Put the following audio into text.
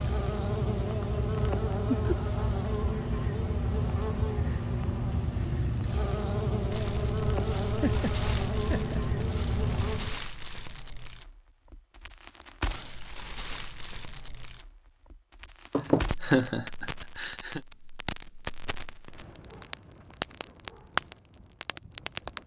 (no speech)